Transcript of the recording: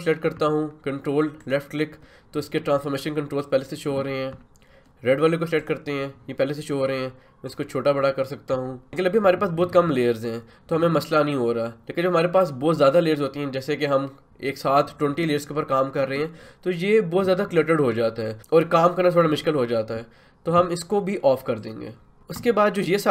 Select करता हूँ, control left click, तो इसके ट्रांसफॉर्मेशन कंट्रोल्स पहले से शो हो रहे हैं। रेड वाले को सेलेक्ट करते हैं, ये पहले से शो हो रहे हैं, मैं इसको छोटा बड़ा कर सकता हूँ। लेकिन अभी हमारे पास बहुत कम लेयर्स हैं तो हमें मसला नहीं हो रहा। लेकिन जब हमारे पास बहुत ज़्यादा लेयर्स होती हैं, जैसे कि हम एक साथ 20 लेयर्स के ऊपर काम कर रहे हैं, तो ये बहुत ज़्यादा क्लटर्ड हो जाता है और काम करना थोड़ा मुश्किल हो जाता है, तो हम इसको भी ऑफ़ कर देंगे। उसके बाद जो ये